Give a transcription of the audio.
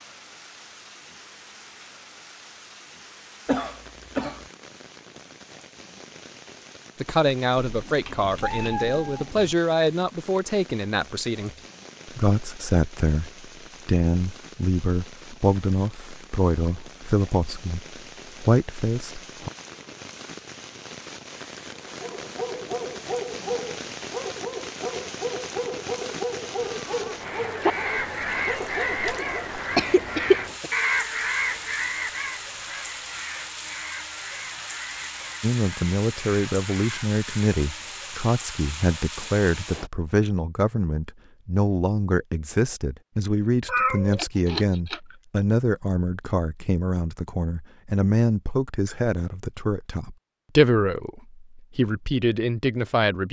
The cutting out of a freight car for Annandale with a pleasure I had not before taken in that proceeding. Gotz sat there. Dan, Lieber, Bogdanov, Broidel, Filipovsky, white-faced. Of the Military Revolutionary Committee, Trotsky had declared that the provisional government no longer existed. As we reached the Nevsky again, another armored car came around the corner, and a man poked his head out of the turret top. Devereaux, he repeated in dignified rebuke.